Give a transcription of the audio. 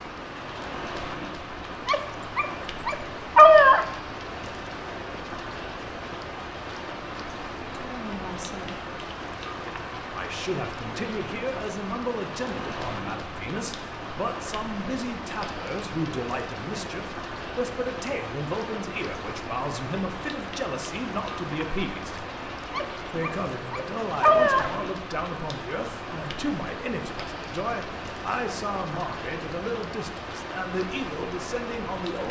I should have continued here as a humble attendant upon Madame Venus, but some busy tattlers who delight in mischief whispered a tale in Vulcan's ear which roused in him a fit of jealousy not to be appeased. Because in little I once more looked down upon the earth, and to my inexpressible joy I saw Margate at a little distance, and the eagle descending on the old